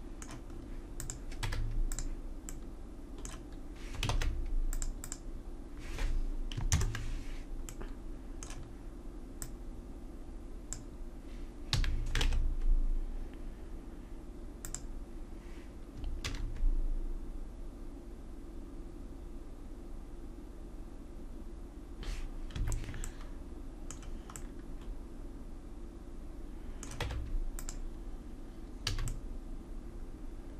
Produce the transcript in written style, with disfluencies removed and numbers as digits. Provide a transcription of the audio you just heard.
(no speech)